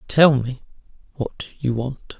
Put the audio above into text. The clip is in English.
Tell me what you want.